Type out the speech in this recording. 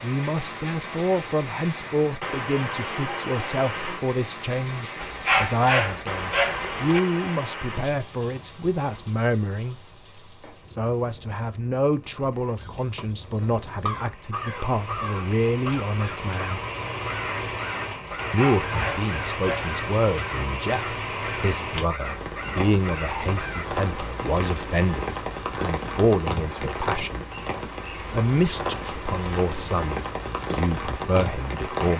You must therefore from henceforth begin to fit yourself for this change, as I have done. You must prepare for it without murmuring, so as to have no trouble of conscience for not having acted the part of a really honest man. Nur ad-Din spoke these words in jest. His brother, being of a hasty temper, was offended, and falling into a passion, said, "A mischief upon your son, since you prefer him before